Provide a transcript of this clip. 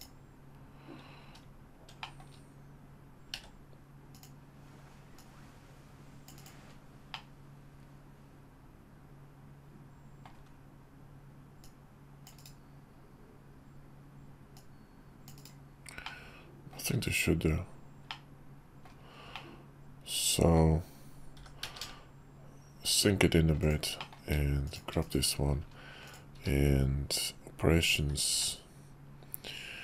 I think this should do. So sink it in a bit and grab this one and operations